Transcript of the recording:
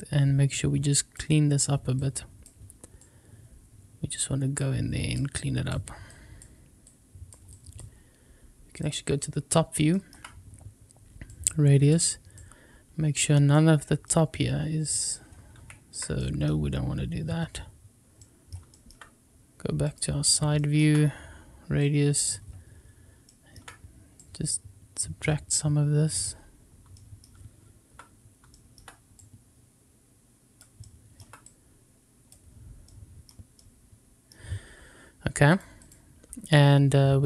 and make sure we just clean this up a bit. We just want to go in there and clean it up. We can actually go to the top view, radius, make sure none of the top here is, so no, we don't want to do that. Go back to our side view, radius, just subtract some of this. Okay, and